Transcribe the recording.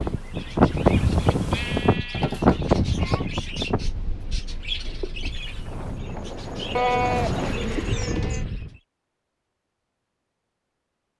(no speech)